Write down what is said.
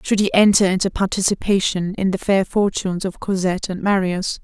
should he enter into participation in the fair fortunes of Cosette and Marius.